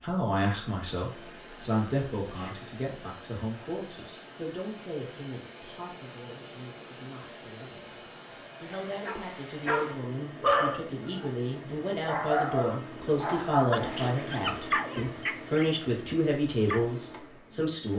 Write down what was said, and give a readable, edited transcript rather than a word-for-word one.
How, I ask myself, as I'm therefore party to get back to home quarters. So don't say a thing is possible if you could not do otherwise. He held out a packet to the old woman, who took it eagerly and went out by the door, closely followed by her cat, furnished with 2 heavy tables, some stools,